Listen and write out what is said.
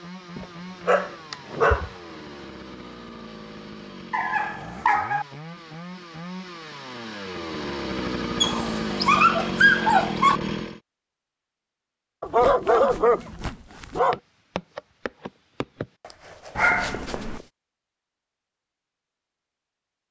(no speech)